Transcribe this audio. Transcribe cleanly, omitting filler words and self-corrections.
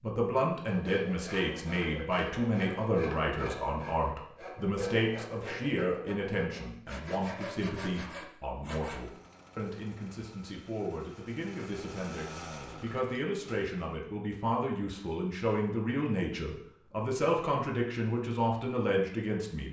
But the blunt and dead mistakes made by too many other writers on art, the mistakes of sheer inattention and want of sympathy, are mortal. Inconsistency forward at the beginning of this appendix, because the illustration of it will be farther useful in showing the real nature of the self-contradiction which is often alleged against me